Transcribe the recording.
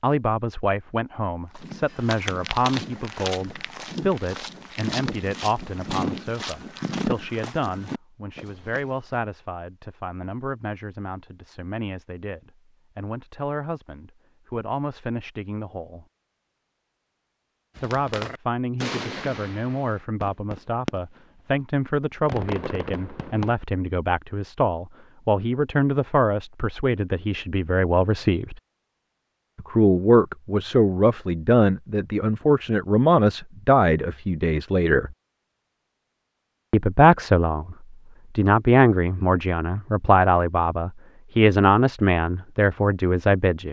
Ali Baba's wife went home, set the measure upon the heap of gold, filled it, and emptied it often upon the sofa, till she had done, when she was very well satisfied to find the number of measures amounted to so many as they did, and went to tell her husband, who had almost finished digging the hole. The robber, finding he could discover no more from Baba Mustapha, thanked him for the trouble he had taken, and left him to go back to his stall, while he returned to the forest, persuaded that he should be very well received. The cruel work was so roughly done that the unfortunate Ramanas died a few days later. "Keep it back so long. Do not be angry, Morgiana," replied Ali Baba. "He is an honest man, therefore do as I bid you."